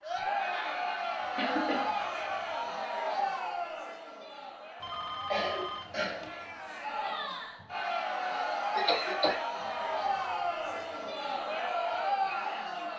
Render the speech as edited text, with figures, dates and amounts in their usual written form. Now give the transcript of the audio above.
(no speech)